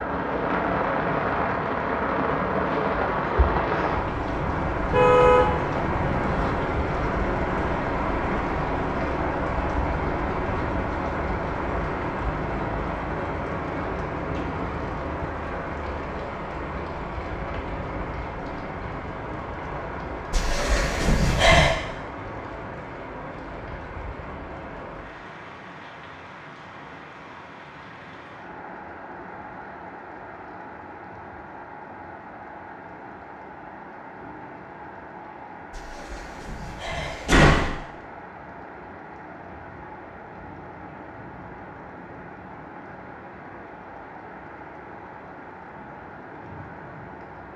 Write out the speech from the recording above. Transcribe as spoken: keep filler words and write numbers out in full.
(no speech)